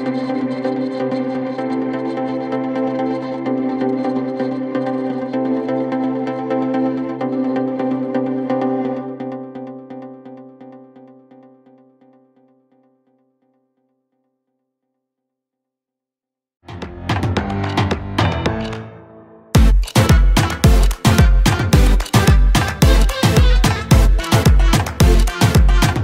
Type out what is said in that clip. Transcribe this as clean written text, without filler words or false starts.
(no speech)